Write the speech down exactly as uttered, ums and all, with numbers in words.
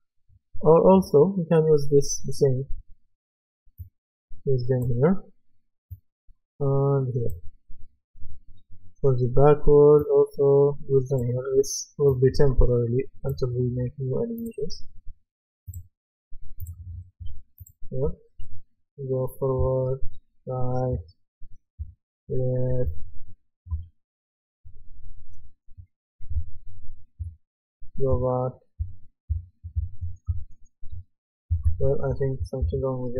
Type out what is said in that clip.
Or also you can use this the same use them here and here. For the backward also use them here. This will be temporarily until we make new animations. Here. Go forward, right, left, go back. Well, I think something wrong with it.